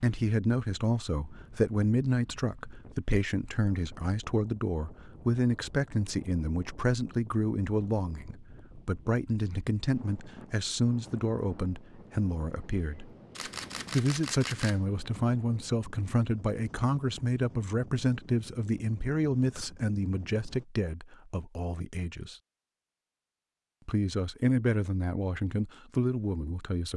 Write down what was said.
And he had noticed also that when midnight struck, the patient turned his eyes toward the door with an expectancy in them which presently grew into a longing, but brightened into contentment as soon as the door opened and Laura appeared. To visit such a family was to find oneself confronted by a Congress made up of representatives of the imperial myths and the majestic dead of all the ages. Please us any better than that, Washington. The little woman will tell you so.